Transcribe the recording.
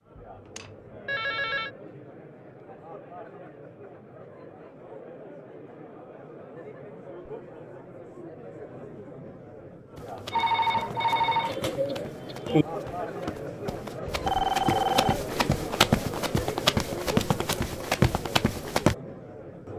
(no speech)